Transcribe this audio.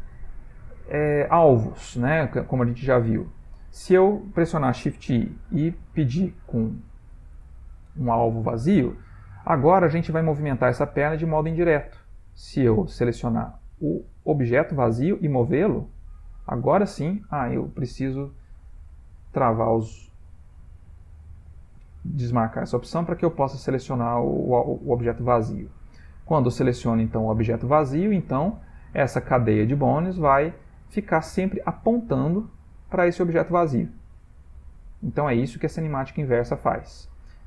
alvos, né, como a gente já viu. Se eu pressionar Shift I e pedir com um alvo vazio, agora a gente vai movimentar essa perna de modo indireto. Se eu selecionar o objeto vazio e movê-lo, agora sim, eu preciso desmarcar essa opção para que eu possa selecionar o objeto vazio. Quando eu seleciono então o objeto vazio, então essa cadeia de bones vai ficar sempre apontando para esse objeto vazio. Então é isso que a cinemática inversa faz.